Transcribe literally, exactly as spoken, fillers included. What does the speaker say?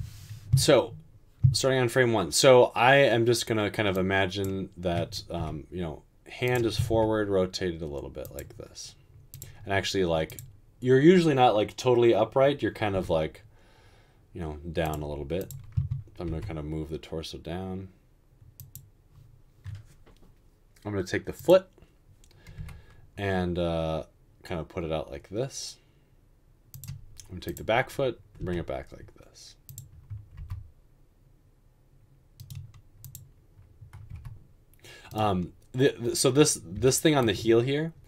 so starting on frame one. So I am just going to kind of imagine that, um, you know, hand is forward, rotated a little bit like this. And actually, like, you're usually not like totally upright. You're kind of like, you know, down a little bit. I'm going to kind of move the torso down. I'm going to take the foot and uh, kind of put it out like this. I'm going to take the back foot, bring it back like this. Um, the, the, so this this thing on the heel here,